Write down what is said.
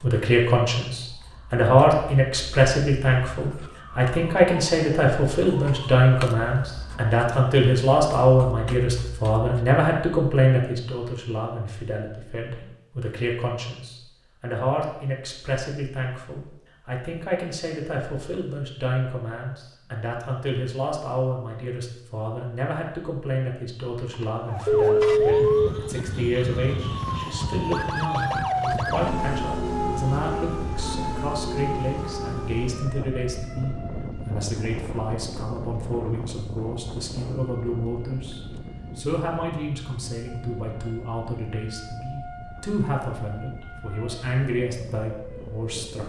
with a clear conscience and a heart inexpressibly thankful, I think I can say that I fulfilled those dying commands, and that until his last hour my dearest father never had to complain that his daughter's love and fidelity failed him. With a clear conscience and a heart inexpressibly thankful, I think I can say that I fulfilled those dying commands, and that until his last hour my dearest father never had to complain that his daughter's love and fidelity failed him. At 60 years of age, she's still looking young, quite agile, as a man looks across great lakes and gazed into the days to be, and as the great flies come upon 4 wings of ghost, the skimmer over blue waters, so have my dreams come sailing 2 by 2 out of the days to be. 2 hath offended, for he was angry as the tide, or struck